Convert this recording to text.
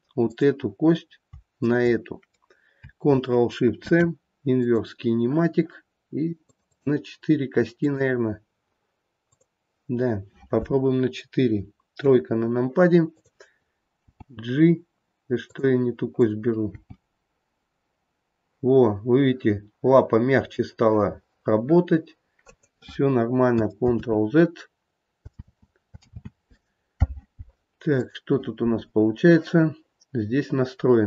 вот эту кость на эту. Ctrl-Shift-C, инверс кинематик и на 4 кости, наверное. Да, попробуем на 4. Тройка на нампаде. G. Да что я не ту кость беру? Во, вы видите, лапа мягче стала работать. Все нормально. Ctrl-Z. Так, что тут у нас получается? Здесь настроено.